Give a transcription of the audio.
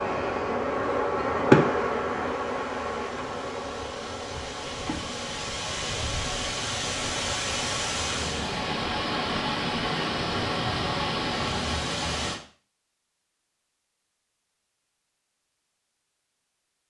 (no speech)